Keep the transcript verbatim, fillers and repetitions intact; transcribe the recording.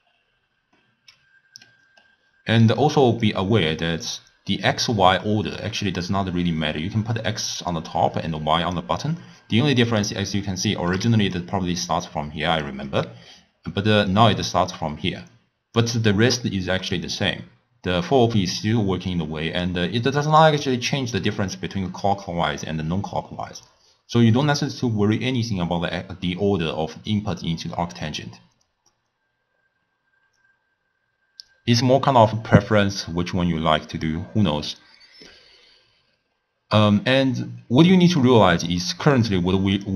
And also be aware that the X Y order actually does not really matter. You can put X on the top and the Y on the bottom. The only difference, as you can see, originally it probably starts from here, I remember, but uh, now it starts from here. But the rest is actually the same. The four O P is still working the way, and uh, it does not actually change the difference between clockwise and non-clockwise. So you don't necessarily worry anything about the, the order of input into the arctangent. It's more kind of a preference, which one you like to do, who knows. Um, and what you need to realize is currently what we